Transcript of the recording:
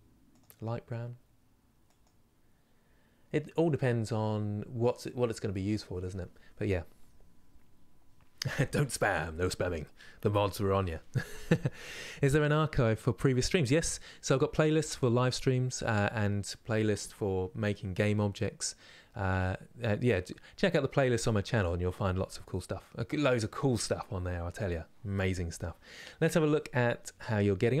light brown. It all depends on what it's going to be used for, doesn't it? But yeah. Don't spam, no spamming. The mods were on you. Is there an archive for previous streams? Yes. So I've got playlists for live streams and playlists for making game objects. Yeah, check out the playlist on my channel and you'll find lots of cool stuff. Loads of cool stuff on there, I'll tell you. Amazing stuff. Let's have a look at how you're getting on.